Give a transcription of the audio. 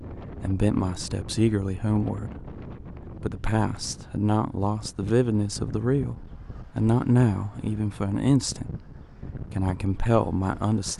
and bent my steps eagerly homeward. But the past had not lost the vividness of the real, and not now, even for an instant, can I compel my understanding